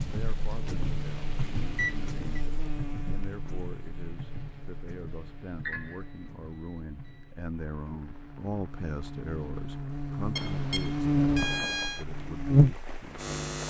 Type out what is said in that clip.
They are farther than they are ancient, and therefore it is that they are thus bent on working our ruin and their own. All past errors constantly extend, but it would be